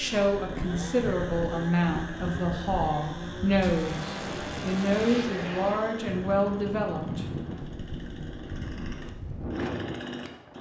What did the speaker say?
show a considerable amount of the haw nose. The nose is large and well developed.